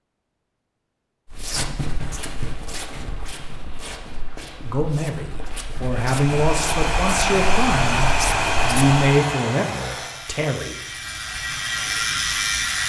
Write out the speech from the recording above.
Go Mary, for having lost but once your prime, you may forever tarry.